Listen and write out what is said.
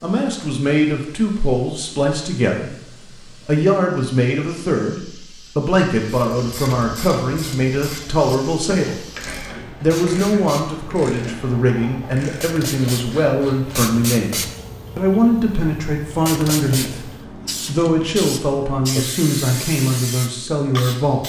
A mast was made of 2 poles spliced together. A yard was made of a third. A blanket borrowed from our coverings made a tolerable sail. There was no want of cordage for the rigging, and everything was well and firmly made. But I wanted to penetrate farther underneath, though a chill fell upon me as soon as I came under those cellular vaults.